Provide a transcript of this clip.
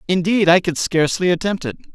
Indeed, I could scarcely attempt it.